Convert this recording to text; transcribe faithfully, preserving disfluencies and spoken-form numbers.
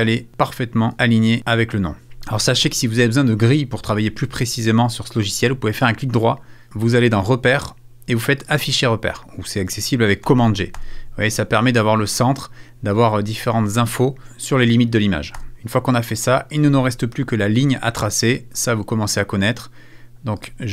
elle est parfaitement alignée avec le nom. Alors sachez que si vous avez besoin de grilles pour travailler plus précisément sur ce logiciel, vous pouvez faire un clic droit, vous allez dans Repères et vous faites Afficher repères, où c'est accessible avec Commande G. Vous voyez, ça permet d'avoir le centre, d'avoir différentes infos sur les limites de l'image. Une fois qu'on a fait ça, il ne nous reste plus que la ligne à tracer, ça vous commencez à connaître. Donc